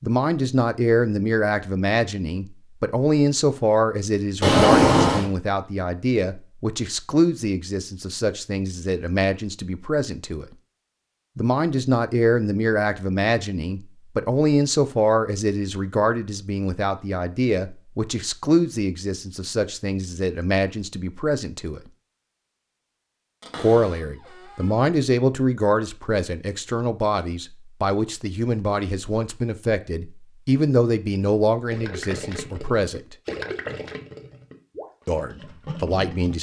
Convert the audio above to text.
The mind does not err in the mere act of imagining, but only insofar as it is regarded as being without the idea, which excludes the existence of such things as it imagines to be present to it. The mind does not err in the mere act of imagining, but only insofar as it is regarded as being without the idea, which excludes the existence of such things as it imagines to be present to it. Corollary. The mind is able to regard as present external bodies by which the human body has once been affected, even though they be no longer in existence or present. Guard. The light being